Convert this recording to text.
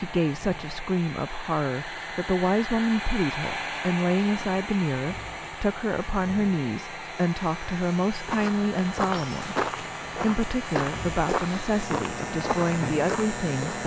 She gave such a scream of horror that the wise woman pitied her, and laying aside the mirror, took her upon her knees, and talked to her most kindly and solemnly, in particular about the necessity of destroying the ugly things